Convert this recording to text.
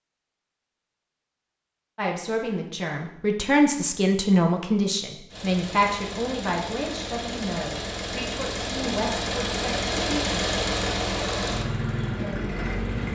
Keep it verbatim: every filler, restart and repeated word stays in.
by absorbing the germ, returns the skin to normal condition. Manufactured only by Blanche W. Murray, three fourteen West Wood Street.